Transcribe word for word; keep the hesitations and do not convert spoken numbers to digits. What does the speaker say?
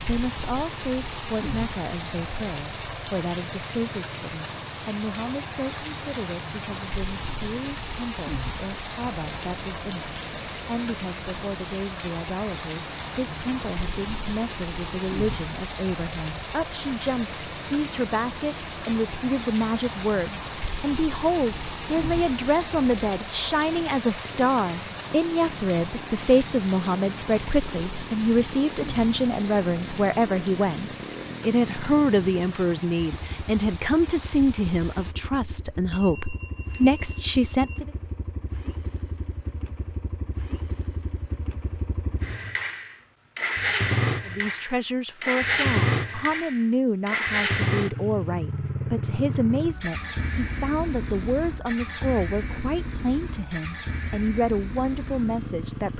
They must all face toward Mecca as they pray, for that is the sacred city, and Muhammad so considered it because of the mysterious temple, or Kaaba, that was in it, and because before the days of the idolaters, this temple had been connected with the religion of Abraham. Up she jumped, seized her basket, and repeated the magic words. And behold, there lay a dress on the bed, shining as a star. In Yathrib, the faith of Muhammad spread quickly, and he received attention and reverence wherever he went. It had heard of the emperor's need, and had come to sing to him of trust and hope. Next she sent for the these treasures for a song. Muhammad knew not how to read or write, but to his amazement, he found that the words on the scroll were quite plain to him, and he read a wonderful message that